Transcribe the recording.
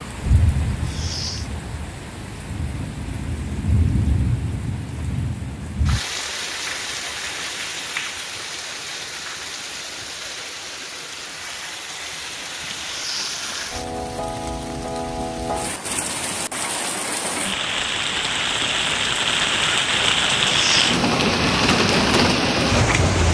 (no speech)